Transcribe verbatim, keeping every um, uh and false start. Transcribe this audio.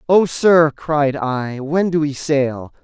"Oh, sir," cried I, "when do we sail?"